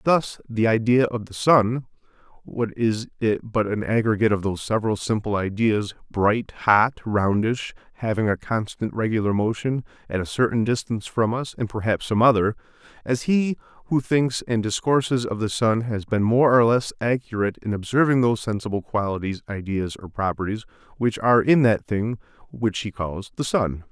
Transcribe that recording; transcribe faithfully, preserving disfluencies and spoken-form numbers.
Thus, the idea of the sun, what is it but an aggregate of those several simple ideas, bright, hot, roundish, having a constant regular motion at a certain distance from us, and perhaps some other, as he who thinks and discourses of the sun has been more or less accurate in observing those sensible qualities, ideas, or properties which are in that thing which he calls the sun.